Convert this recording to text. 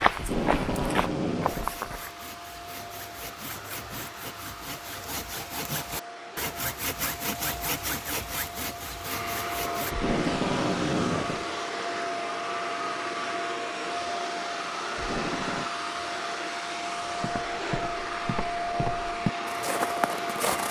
(no speech)